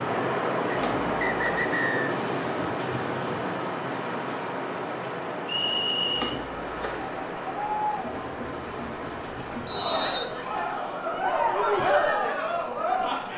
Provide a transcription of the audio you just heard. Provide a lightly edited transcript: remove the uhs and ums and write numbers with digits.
(no speech)